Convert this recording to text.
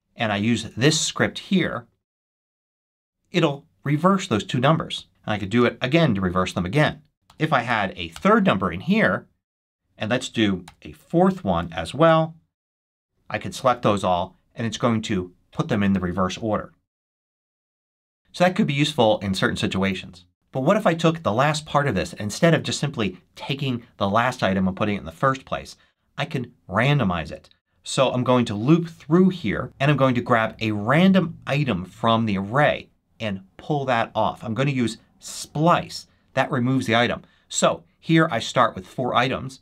and I use this script here, it'll reverse those two numbers. And I could do it again to reverse them again. If I had a third number in here, and let's do a fourth one as well, I could select those all and it's going to put them in the reverse order. So that could be useful in certain situations. But what if I took the last part of this, instead of just simply taking the last item and putting it in the first place, I can randomize it. So I'm going to loop through here and I'm going to grab a random item from the array and pull that off. I'm going to use splice. That removes the item. So here I start with 4 items